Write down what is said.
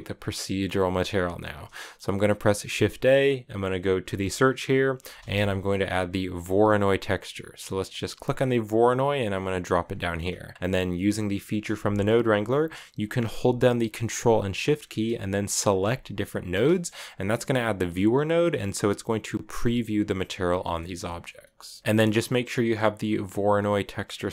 the procedural material now. So I'm going to press Shift A, I'm going to go to the search here, and I'm going to add the Voronoi texture. So let's just click on the Voronoi and I'm going to drop it down here. And then using the feature from the Node Wrangler, you can hold down the Control and Shift key and then select different nodes, and that's going to add the viewer node, and so it's going to preview the material on these objects. And then just make sure you have the Voronoi texture